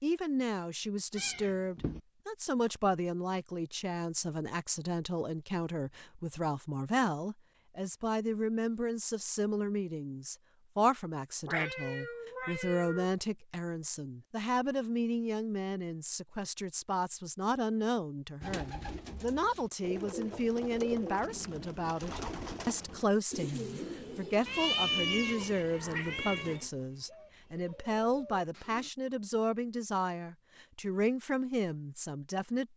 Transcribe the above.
Even now she was disturbed, not so much by the unlikely chance of an accidental encounter with Ralph Marvell as by the remembrance of similar meetings, far from accidental, with the romantic Aronson. The habit of meeting young men in sequestered spots was not unknown to her. The novelty was in feeling any embarrassment about it, pressed close to him, forgetful of her new reserves and repugnances, and impelled by the passionate absorbing desire to wring from him some definite